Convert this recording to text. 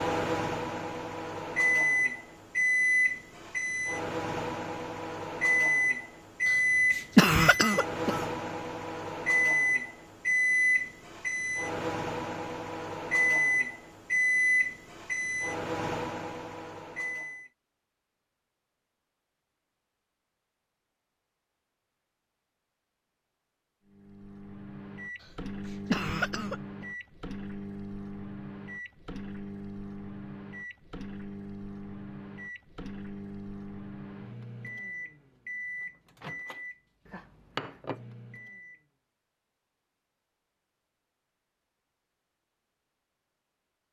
(no speech)